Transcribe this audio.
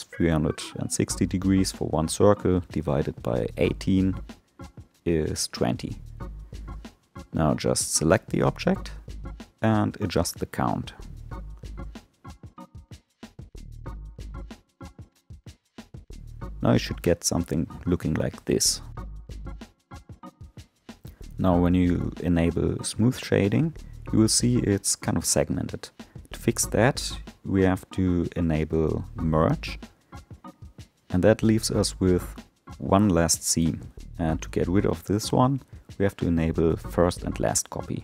360 degrees for one circle divided by 18 is 20. Now just select the object and adjust the count. Now you should get something looking like this. Now when you enable smooth shading, you will see it's kind of segmented. To fix that, we have to enable merge, and that leaves us with one last seam. And to get rid of this one, we have to enable first and last copy.